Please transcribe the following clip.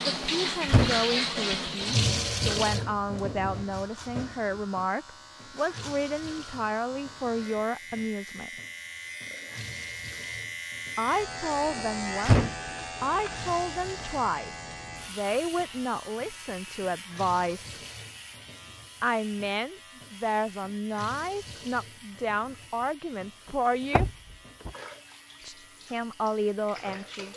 The pigeon going to refuse she went on without noticing her remark, was written entirely for your amusement. I told them once, I told them twice, they would not listen to advice. I mean, there's a nice knockdown argument for you. Him a little anxious.